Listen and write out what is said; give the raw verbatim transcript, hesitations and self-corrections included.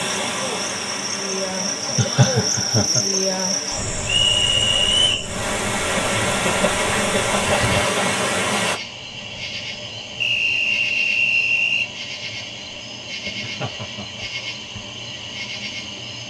Iya. Iya.